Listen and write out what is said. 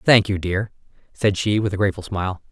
"Thank you, dear," said she with a grateful smile.